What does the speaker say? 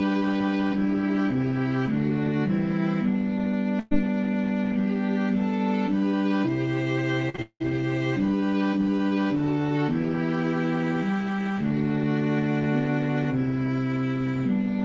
(no speech)